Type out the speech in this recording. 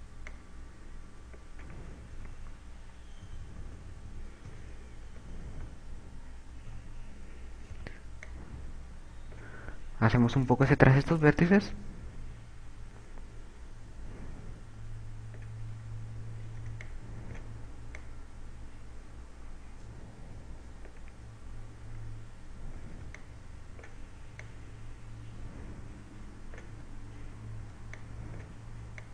Hacemos un poco hacia atrás estos vértices.